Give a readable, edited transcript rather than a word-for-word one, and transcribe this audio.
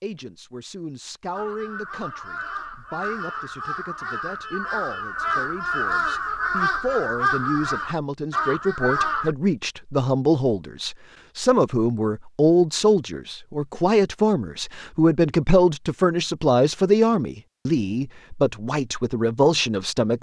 Agents were soon scouring the country, buying up the certificates of the debt in all its varied forms, before the news of Hamilton's great report had reached the humble holders, some of whom were old soldiers or quiet farmers who had been compelled to furnish supplies for the army. Lee, but white with a revulsion of stomach,